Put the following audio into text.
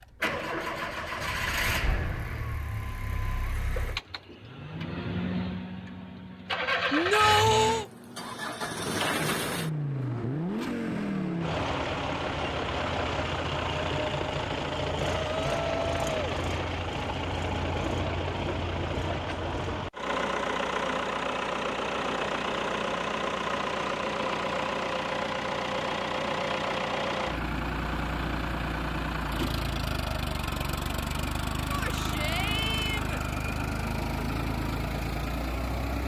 No!